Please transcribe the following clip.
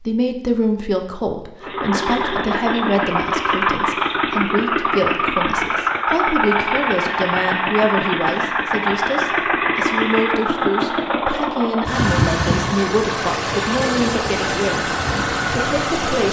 They made the room feel cold, in spite of the heavy red damask curtains and great gilt cornices. "Palpably careless of the man, whoever he was," said Eustace, as he removed the screws, "packing an animal like this in a wooden box with no means of getting rid of him, to take the place